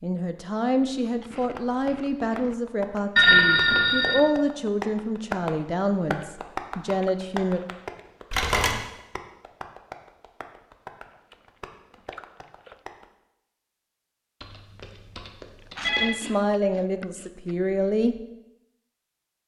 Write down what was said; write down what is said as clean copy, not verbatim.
In her time, she had fought lively battles of repartee with all the children from Charlie downwards. Janet Hewlett. And smiling a little superiorly,